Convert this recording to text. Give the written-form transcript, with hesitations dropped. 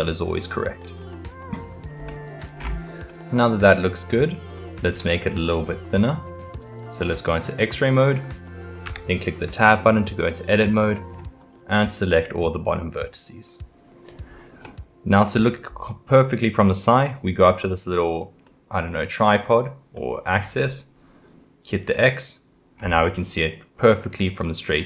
That is always correct. Now that that looks good, let's make it a little bit thinner. So let's go into X-ray mode, then click the tab button to go into edit mode and select all the bottom vertices. Now to look perfectly from the side, we go up to this little, tripod or axis, hit the X, and now we can see it perfectly from the straight